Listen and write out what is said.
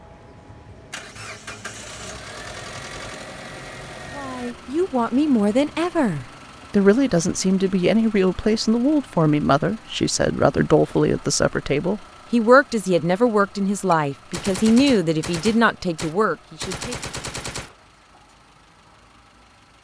Why, you want me more than ever. There really doesn't seem to be any real place in the world for me, Mother, she said rather dolefully at the supper table. He worked as he had never worked in his life, because he knew that if he did not take to work, he should take